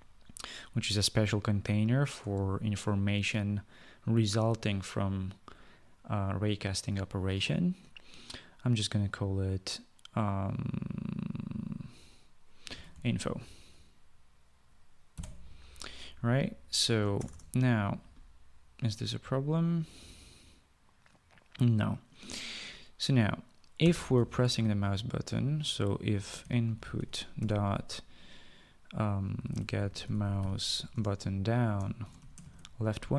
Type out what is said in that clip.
which is a special container for information resulting from raycasting operation. I'm just going to call it info. Right, so now, is this a problem? No. So now, if we're pressing the mouse button, so if input dot get mouse button down left 1,